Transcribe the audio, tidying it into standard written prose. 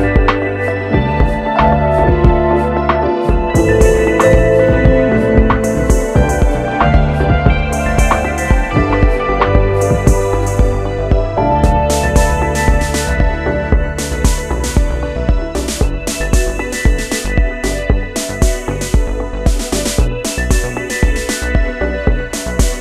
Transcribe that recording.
(no speech)